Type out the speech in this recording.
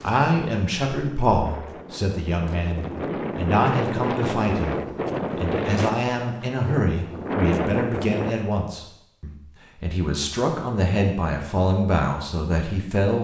"I am Shepherd Paul," said the young man, "and I have come to find him, and as I am in a hurry, we had better begin at once." And he was struck on the head by a falling bough, so that he fell